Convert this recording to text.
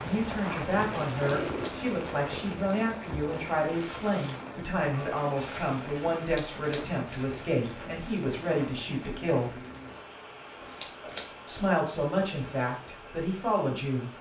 You turned your back on her. She looks like she'd run after you and try to explain. The time had almost come for one desperate attempt to escape, and he was ready to shoot to kill. Smiled so much, in fact, that he followed you.